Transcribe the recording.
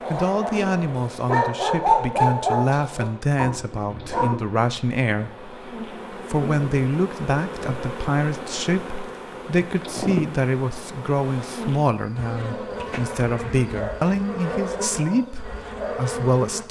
and all the animals on the ship began to laugh and dance about in the rushing air. For when they looked back at the pirate's ship, they could see that it was growing smaller now, instead of bigger. Falling in his sleep, as well as